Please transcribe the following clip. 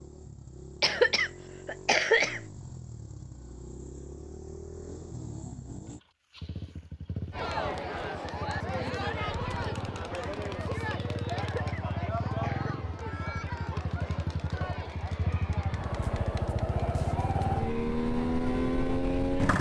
(no speech)